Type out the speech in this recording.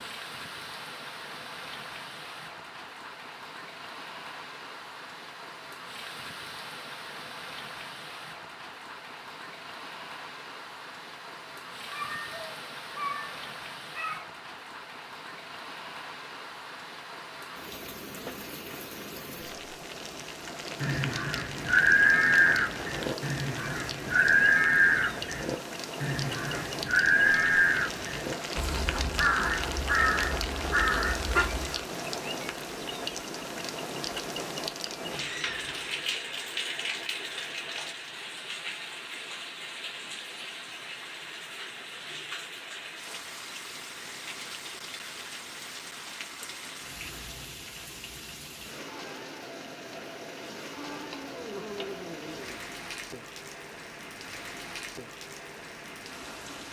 (no speech)